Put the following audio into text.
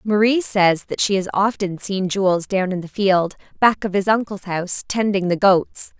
Marie says that she has often seen Jules down in the field, back of his uncle's house, tending the goats.